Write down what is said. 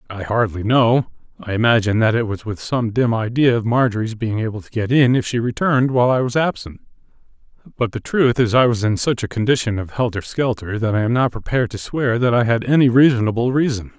I hardly know. I imagine that it was with some dim idea of Marjorie's being able to get in if she returned while I was absent. But the truth is I was in such a condition of helter-skelter that I am not prepared to swear that I had any reasonable reason.